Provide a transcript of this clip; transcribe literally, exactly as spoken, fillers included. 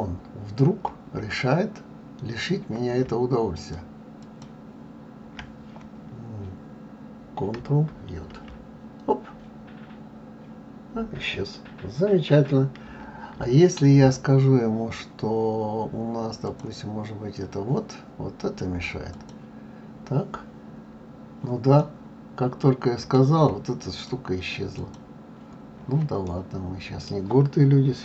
Он вдруг решает лишить меня этого удовольствия. контрол-J. Оп. А, исчез. Замечательно. А если я скажу ему, что у нас, допустим, может быть это вот, вот это мешает. Так. Ну да, как только я сказал, вот эта штука исчезла. Ну да ладно, мы сейчас не гордые люди.